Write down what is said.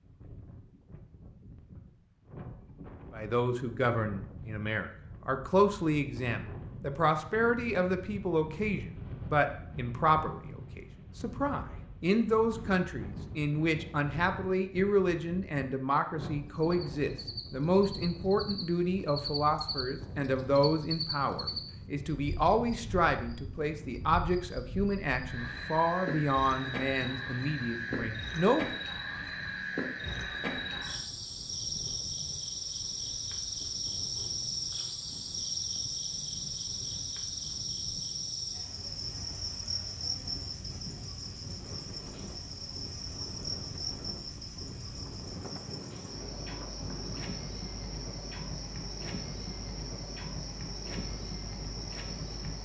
by those who govern in America are closely examined, the prosperity of the people occasioned, but improperly occasioned, surprise. In those countries in which unhappily irreligion and democracy coexist, the most important duty of philosophers and of those in power is to be always striving to place the objects of human action far beyond man's immediate range. No.